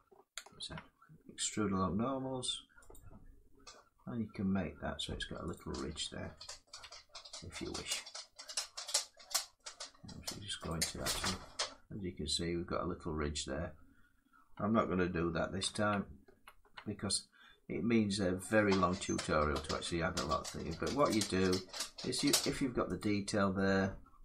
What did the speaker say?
Extrude along normals, and you can make that so it's got a little ridge there if you wish. Just go into that one. As you can see, we've got a little ridge there. I'm not going to do that this time because it means a very long tutorial to actually add a lot of things. But what you do is, if you've got the detail there,